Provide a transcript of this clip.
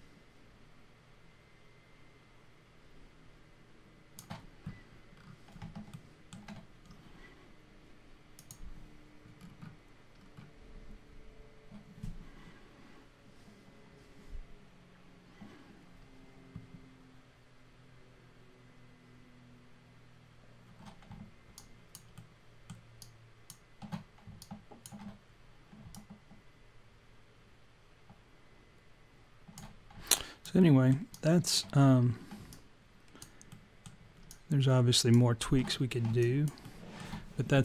So anyway, that's there's obviously more tweaks we could do, but